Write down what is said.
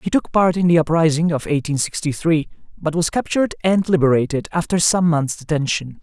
He took part in the uprising of 1863, but was captured and liberated after some months' detention.